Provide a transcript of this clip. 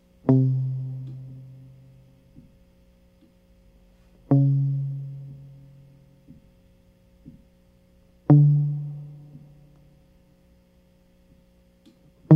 (no speech)